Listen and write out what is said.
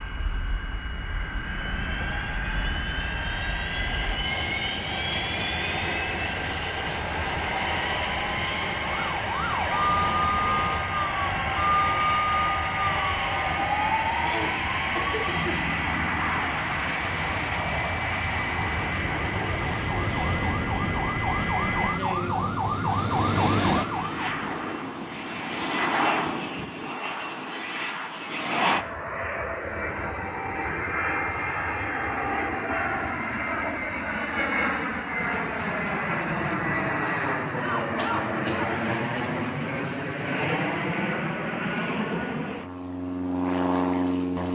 (no speech)